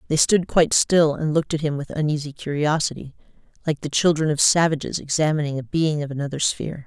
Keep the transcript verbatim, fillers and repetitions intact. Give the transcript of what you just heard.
They stood quite still and looked at him with uneasy curiosity, like the children of savages examining a being of another sphere.